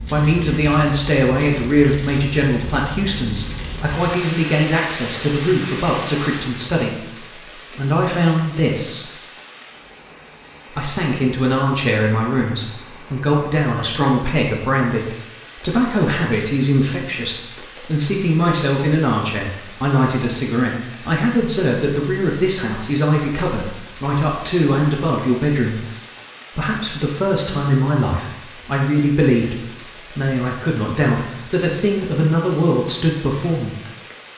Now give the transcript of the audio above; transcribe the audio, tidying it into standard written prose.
By means of the iron stairway at the rear of Major General Platt Houston's, I quite easily gained access to the roof above Sir Crichton's study. And I found this. I sank into an armchair in my rooms and gulped down a strong peg of brandy. Tobacco habit is infectious, and seating myself in an armchair, I lighted a cigarette. I have observed that the rear of this house is ivy covered, right up to and above your bedroom. Perhaps for the first time in my life, I really believed, nay, I could not doubt, that a thing of another world stood before me.